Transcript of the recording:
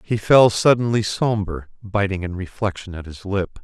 He fell suddenly somber, biting in reflection at his lip.